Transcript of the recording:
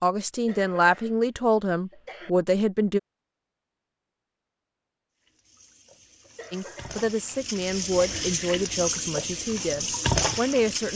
Augustine then laughingly told him what they had been doing, but that the sick man would enjoy the joke as much as he did. One day a certain